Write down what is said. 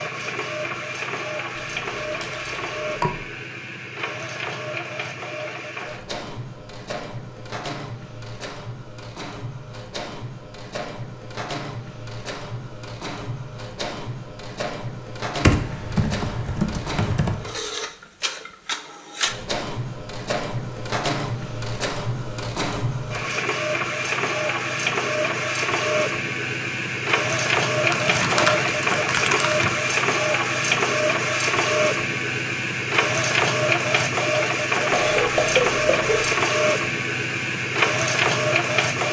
(no speech)